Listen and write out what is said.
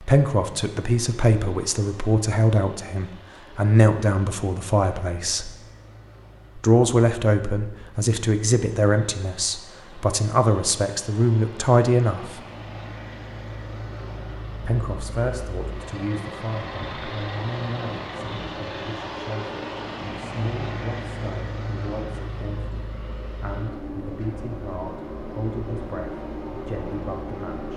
Pencroff took the piece of paper which the reporter held out to him and knelt down before the fireplace. Drawers were left open as if to exhibit their emptiness, but in other respects the room looked tidy enough. Pencroff's first thought was to use the fire and, with a beating heart, holding his breath, gently rubbed the match.